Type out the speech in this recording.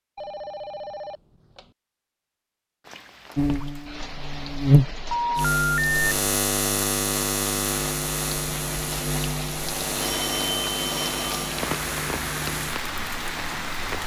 (no speech)